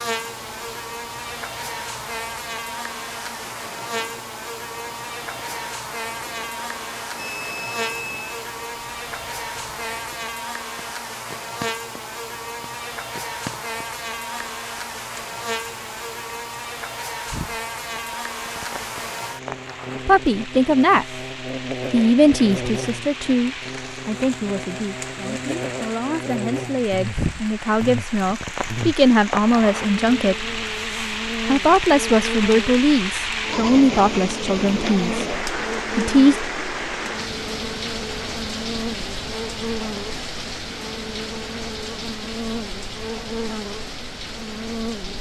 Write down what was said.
Puppy, think of that. He even teased his sister too. I think he was a geek. So long as the hens lay eggs and the cow gives milk, we can have omelettes and junket. Our thoughtless was for Bertolise, the only thoughtless children tease. He teased